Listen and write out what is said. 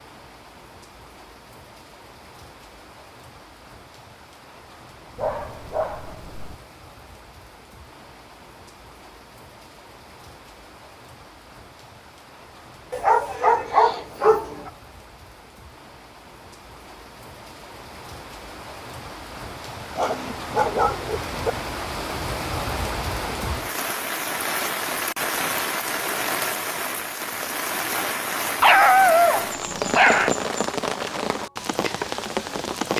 (no speech)